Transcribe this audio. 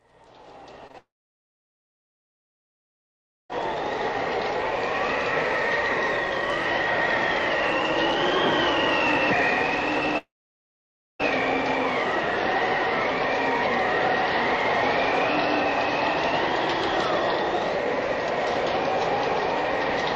(no speech)